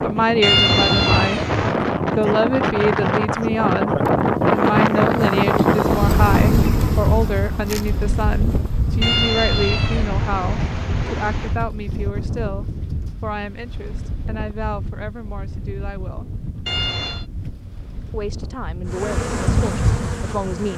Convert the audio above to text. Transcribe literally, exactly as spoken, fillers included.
But mine ears are by the eye. Though love it be that leads me on, and mine no lineage is more high, or older underneath the sun. To use me rightly, few know how. To act without me fewer still, for I am interest, and I vow forevermore to do thy will. Waste time in bewailing misfortune, as long as me